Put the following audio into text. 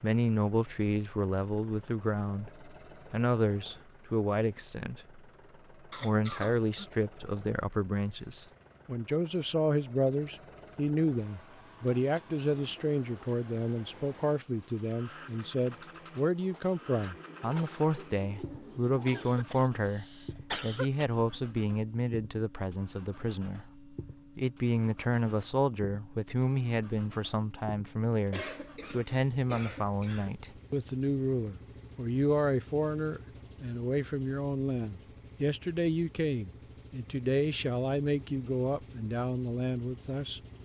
Many noble trees were leveled with the ground, and others, to a wide extent, were entirely stripped of their upper branches. When Joseph saw his brothers, he knew them, but he acted as a stranger toward them and spoke harshly to them and said, "Where do you come from?" On the 4th day, Ludovico informed her that he had hopes of being admitted to the presence of the prisoner, it being the turn of a soldier with whom he had been for some time familiar to attend him on the following night. With the new ruler, for you are a foreigner and away from your own land. Yesterday you came, and today shall I make you go up and down the land with us?